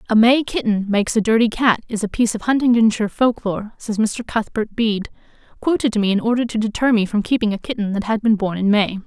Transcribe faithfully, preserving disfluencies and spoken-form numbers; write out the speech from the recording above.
A May kitten makes a dirty cat is a piece of Huntingdonshire folklore, says Mister Cuthbert Bede, quoted to me in order to deter me from keeping a kitten that had been born in May.